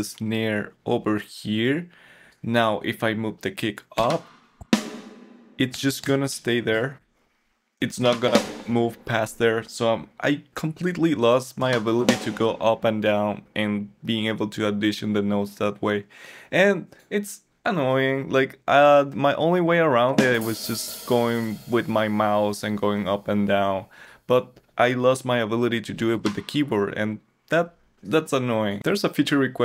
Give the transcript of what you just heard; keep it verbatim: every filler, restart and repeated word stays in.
snare over here. Now if I move the kick up, it's just gonna stay there. It's not gonna move past there. So um, I completely lost my ability to go up and down and being able to audition the notes that way. And it's annoying. Like uh, my only way around it was just going with my mouse and going up and down. But I lost my ability to do it with the keyboard, and that that's annoying. There's a feature request